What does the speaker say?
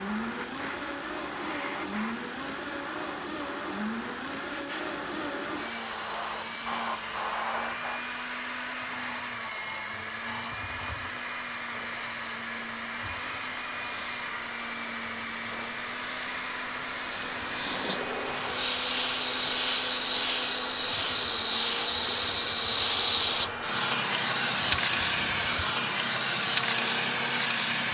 (no speech)